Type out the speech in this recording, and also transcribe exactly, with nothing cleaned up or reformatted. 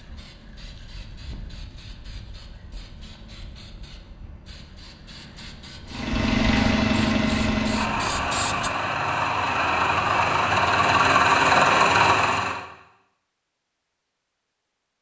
(no speech)